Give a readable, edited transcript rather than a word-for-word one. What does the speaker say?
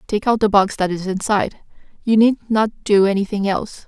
Take out the box that is inside. You need not do anything else.